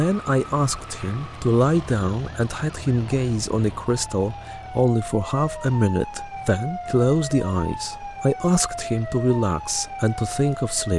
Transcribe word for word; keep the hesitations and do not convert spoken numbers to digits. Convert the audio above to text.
Then I asked him to lie down and had him gaze on a crystal only for half a minute, then close the eyes. I asked him to relax and to think of sleep.